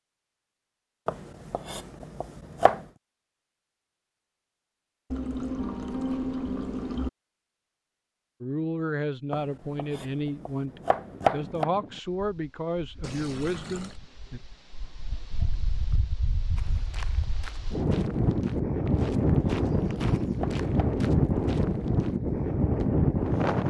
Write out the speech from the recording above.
The ruler has not appointed anyone. Does the hawk soar because of your wisdom?